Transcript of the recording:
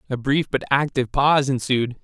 A brief but active pause ensued.